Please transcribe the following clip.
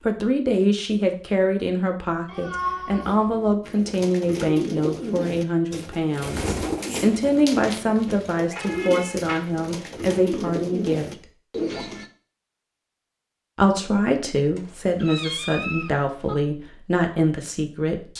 For 3 days, she had carried in her pocket an envelope containing a banknote for £100, intending by some device to force it on him as a parting gift. "I'll try to," said Mrs. Sutton doubtfully, not in the secret.